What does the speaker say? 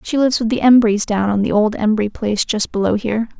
She lives with the Embrys down on the old Embry place just below here.